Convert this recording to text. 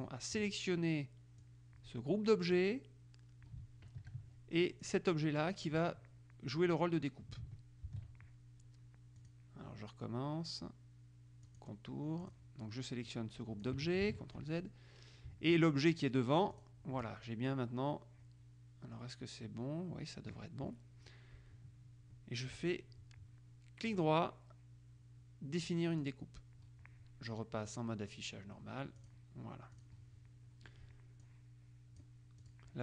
à sélectionner ce groupe d'objets et cet objet-là qui va jouer le rôle de découpe. Alors je recommence, contour, donc je sélectionne ce groupe d'objets, CTRL Z, et l'objet qui est devant, voilà, j'ai bien maintenant, alors est-ce que c'est bon? Oui, ça devrait être bon. Et je fais clic droit, définir une découpe. Je repasse en mode affichage normal, voilà.